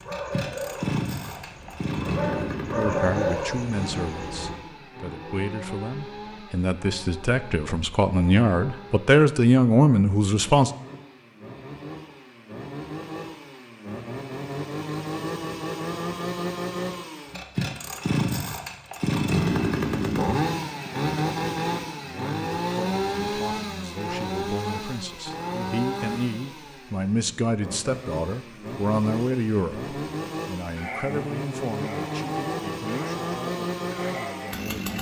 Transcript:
Or a party with 2 men servants that had waited for them, and that this detective from Scotland Yard, but there's the young woman who's responsible. He and E, my misguided stepdaughter, were on their way to Europe, and I incredibly informed the chief